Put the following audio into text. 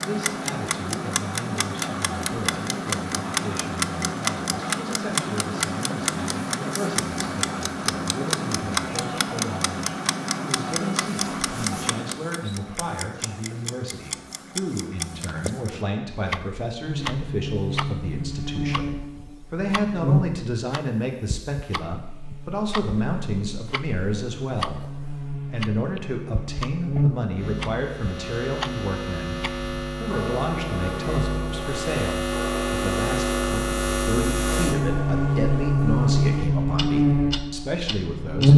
This attitude of the language of the world for the application of our values is essentially the same as the university's commitment for literacy and knowledge is given seat in the chancellor and the choir of the university, who, in turn, were flanked by the professors and officials of the institution. For they had not only to design and make the specula, but also the mountings of the mirrors as well. And in order to obtain the money required for material and workmen, they were obliged to make telescopes for sale. With the vast during the heat of it, a deadly nausea came upon me, especially with those